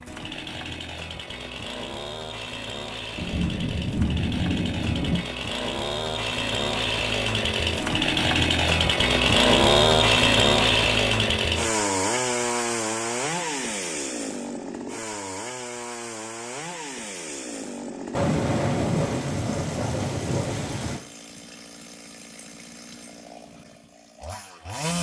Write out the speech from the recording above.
(no speech)